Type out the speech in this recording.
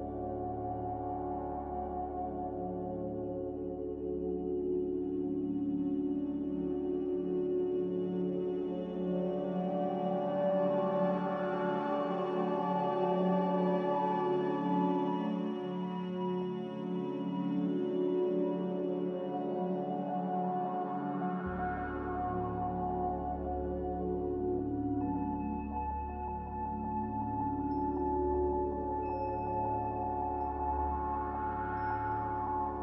(no speech)